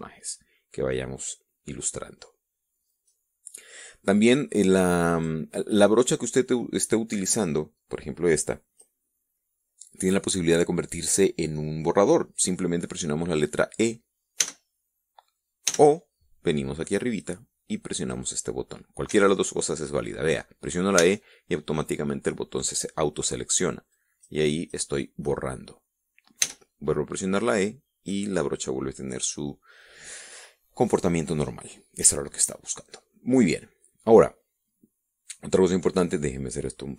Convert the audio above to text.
imágenes que vayamos ilustrando. También la brocha que usted esté utilizando, por ejemplo esta, tiene la posibilidad de convertirse en un borrador. Simplemente presionamos la letra E o venimos aquí arribita y presionamos este botón. Cualquiera de las dos cosas es válida. Vea, presiono la E y automáticamente el botón se autoselecciona. Y ahí estoy borrando. Vuelvo a presionar la E y la brocha vuelve a tener su comportamiento normal. Eso era lo que estaba buscando. Muy bien. Ahora, otra cosa importante, déjenme hacer esto un